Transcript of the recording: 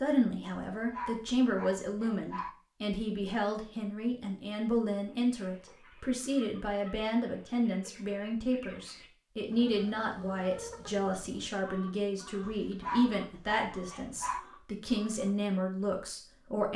Suddenly, however, the chamber was illumined, and he beheld Henry and Anne Boleyn enter it, preceded by a band of attendants bearing tapers. It needed not Wyatt's jealousy-sharpened gaze to read, even at that distance, the king's enamored looks, or